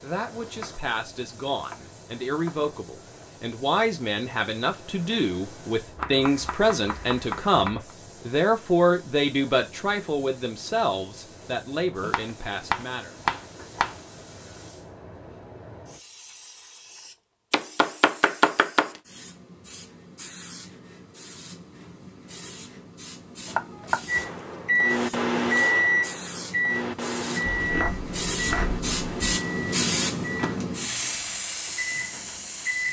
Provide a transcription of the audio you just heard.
That which is past is gone and irrevocable, and wise men have enough to do with things present and to come, therefore they do but trifle with themselves that labor in past matter.